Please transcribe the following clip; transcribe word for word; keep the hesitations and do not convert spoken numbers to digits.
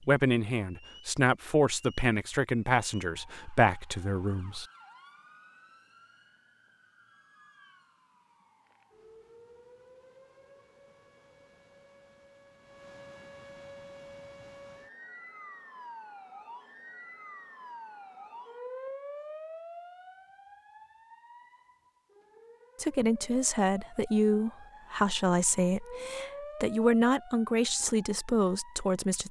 Weapon in hand, Snap forced the panic-stricken passengers back to their rooms. To get into his head that you, how shall I say it, that you were not ungraciously disposed towards Mister